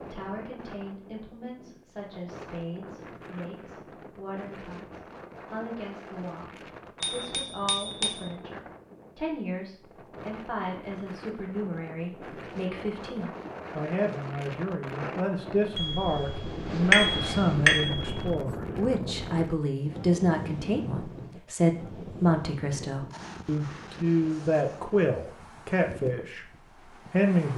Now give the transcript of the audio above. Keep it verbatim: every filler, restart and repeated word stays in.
The tower contained implements such as spades, rakes, watering pots, hung against the wall. This was all the furniture. Ten years, and five as in supernumerary, make fifteen. By heaven, I adjure you, let us disembark and mount the summit and explore. Which, I believe, does not contain one, said Monte Cristo. To, to that quill, catfish. Hand me